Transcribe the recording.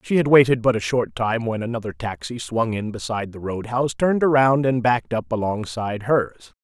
She had waited but a short time when another taxi swung in beside the roadhouse, turned around, and backed up alongside hers.